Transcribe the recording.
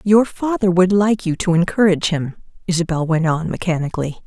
Your father would like you to encourage him, Isabel went on mechanically.